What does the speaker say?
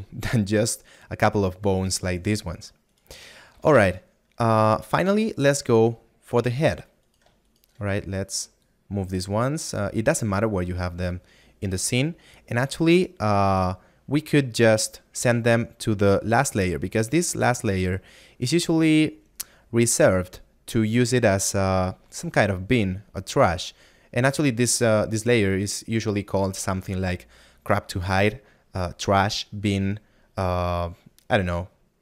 than just a couple of bones like these ones. All right, finally, let's go for the head. All right, let's move these ones. It doesn't matter where you have them in the scene. And actually, we could just send them to the last layer, because this last layer is usually reserved to use it as some kind of bin or trash. And actually this layer is usually called something like crap to hide, trash, bin, I don't know,